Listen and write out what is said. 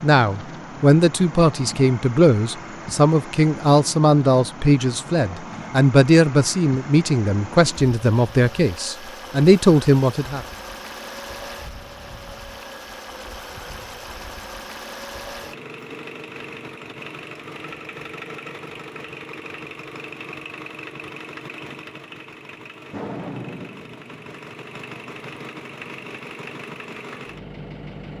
Now, when the two parties came to blows, some of King Al-Samandal's pages fled, and Badr Basim, meeting them, questioned them of their case, and they told him what had happened.